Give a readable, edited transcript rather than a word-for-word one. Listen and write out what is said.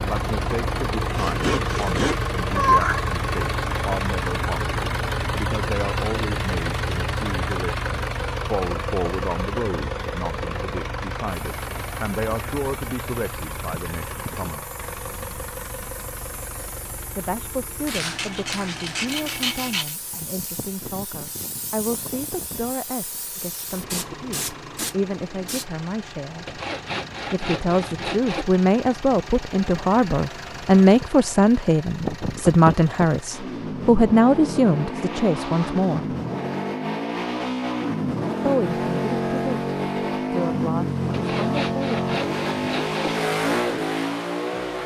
but mistakes of this kind, honest, enthusiastic mistakes, are never possible, because they are always made in a true direction, forward on the road, not in the ditch beside it, and they are sure to be corrected by the next comer. The bashful student had become the genial companion and interesting talker. I will see that Dora S. gets something to eat, even if I give her my share. If he tells the truth, we may as well put into harbor and make for Sandhaven, said Martin Harris, who had now resumed the chase once more. Going from week to week, till at last